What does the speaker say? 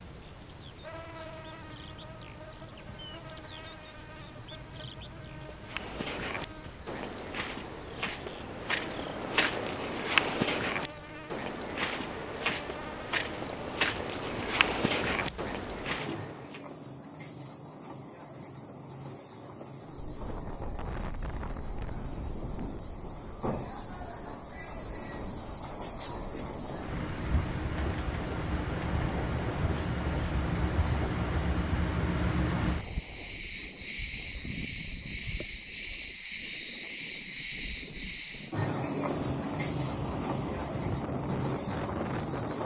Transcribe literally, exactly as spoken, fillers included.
(no speech)